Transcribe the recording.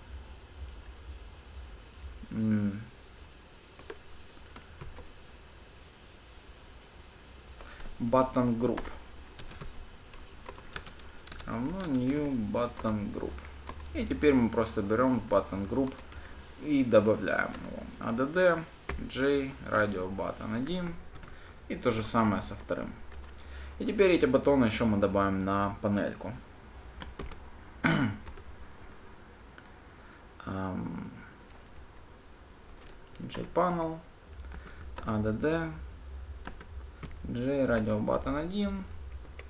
Button group. New button group. И теперь мы просто берем button group и добавляем его. add j radio button 1. И то же самое со вторым. И теперь эти батоны еще мы добавим на панельку. jPanel, add j radio button 1.